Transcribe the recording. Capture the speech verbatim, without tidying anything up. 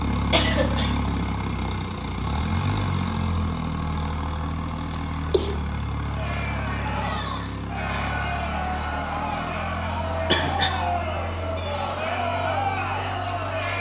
(no speech)